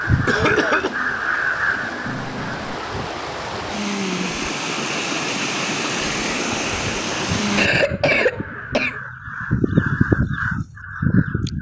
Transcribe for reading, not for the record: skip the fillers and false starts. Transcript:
(no speech)